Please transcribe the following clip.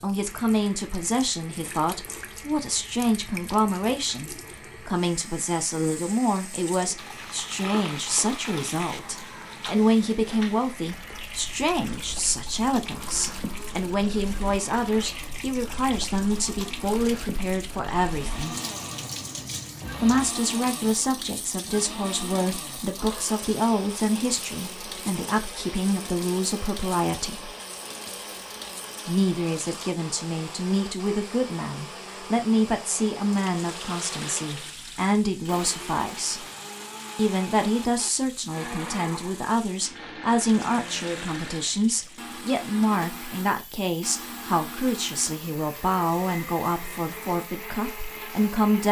On his coming into possession, he thought, what a strange conglomeration. Coming to possess a little more, it was strange, such a result. And when he became wealthy, strange, such elegance. And when he employs others, he requires them to be fully prepared for everything. The master's regular subjects of discourse were the books of the oaths and history, and the upkeeping of the rules of propriety. Neither is it given to me to meet with a good man. Let me but see a man of constancy, and it will suffice. Even that he does certainly contend with others, as in archery competitions, yet mark, in that case, how courteously he will bow and go up for the forfeit cup, and come down